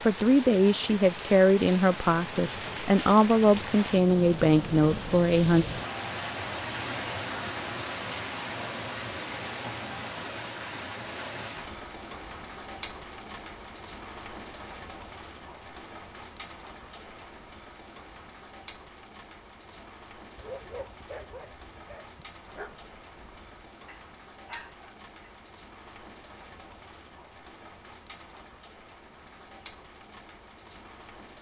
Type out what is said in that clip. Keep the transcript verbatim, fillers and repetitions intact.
For three days she had carried in her pocket an envelope containing a banknote for a hundred.